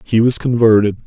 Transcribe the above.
he was converted.